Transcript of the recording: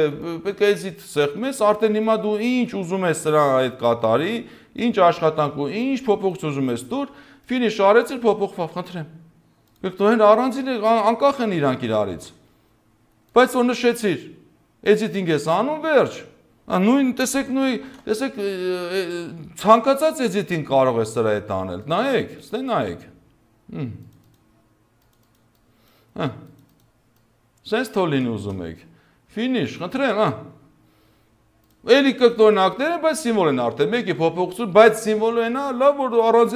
Պետք է էսիդ սեղմես, արդեն հիմա դու ինչ ուզում ես սրա այդ կատարի, ինչ աշխատանք ու ինչ փոփոխություն ուզում ես տուր, ֆինիշ արեցիր, փոփոխվավ, խնդրեմ։ Կգտոհեն առանձին անկախ են իրանք իրարից։ Բայց որ նշեցիր, էդիտինգ ես անում, վերջ։ Նույն տեսեք ցանկացած էդիտինգ կարող ես սրա հետ անել։ Նայեք, ստե նայեք։ Սենց թոլին ուզում եք։ Ֆինիշ, խնդրեմ, Էլի կգտորնակներ են, բայց սիմվոլ են արդեն, մեկի փոփոխություն, բայց սիմվոլը են, լավ որ առանձին